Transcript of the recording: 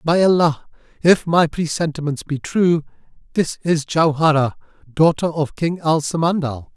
By Allah, if my presentiments be true, this is Jauhara, daughter of King Al-Samandal.